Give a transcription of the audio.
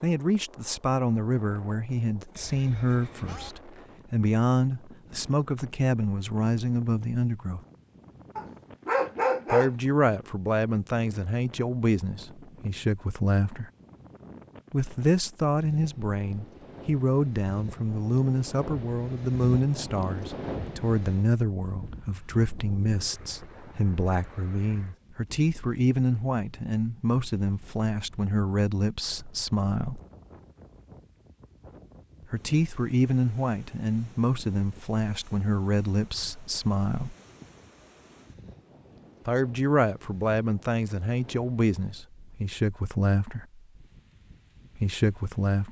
They had reached the spot on the river where he had seen her first, and beyond, the smoke of the cabin was rising above the undergrowth. "Served you right for blabbing things that hain't your business," he shook with laughter. With this thought in his brain he rode down from the luminous upper world of the moon and stars toward the nether world of drifting mists and black ravines. Her teeth were even and white, and most of them flashed when her red lips smiled. "Served you right for blabbing things that hain't your business," he shook with laughter.